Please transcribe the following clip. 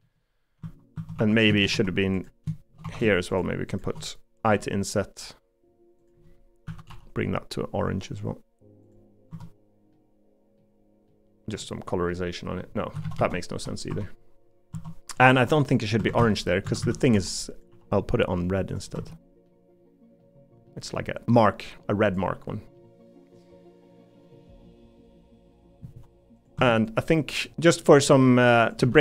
And maybe it should have been here as well. Maybe we can put I to inset. Bring that to orange as well. Just some colorization on it. No, that makes no sense either. And I don't think it should be orange there, because the thing is, I'll put it on red instead. It's like a mark, a red mark one. And I think just for some, to break